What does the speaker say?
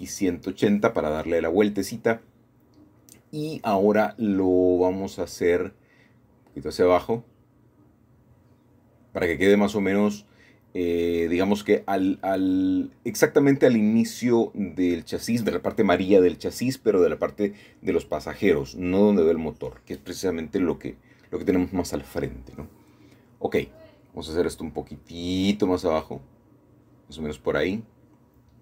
y 180 para darle la vueltecita. Y ahora lo vamos a hacer un poquito hacia abajo para que quede más o menos, digamos que exactamente al inicio del chasis, de la parte amarilla del chasis, pero de la parte de los pasajeros, no donde ve el motor, que es precisamente lo que tenemos más al frente, ¿no? Ok, vamos a hacer esto un poquitito más abajo, más o menos por ahí.